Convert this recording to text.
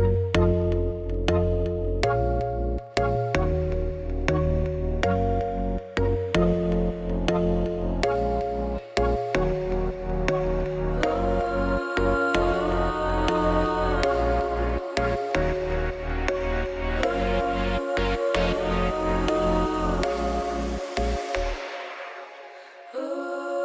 (no speech)